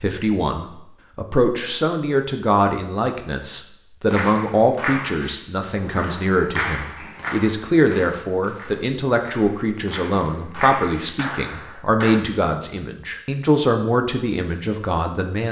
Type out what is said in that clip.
51. Approach so near to God in likeness that among all creatures nothing comes nearer to him. It is clear, therefore, that intellectual creatures alone, properly speaking, are made to God's image. Angels are more to the image of God than man